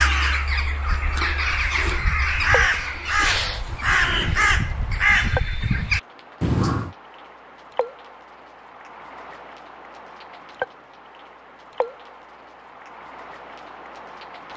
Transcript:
(no speech)